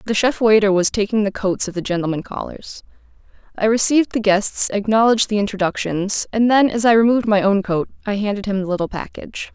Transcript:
The chef-waiter was taking the coats of the gentlemen callers. I received the guests, acknowledged the introductions, and then, as I removed my own coat, I handed him the little package.